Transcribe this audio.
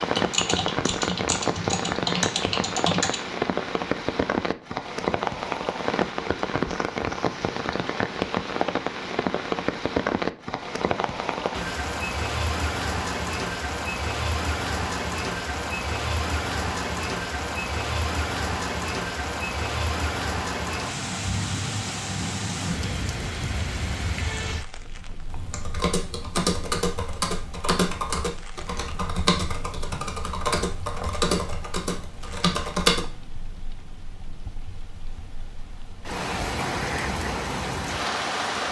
(no speech)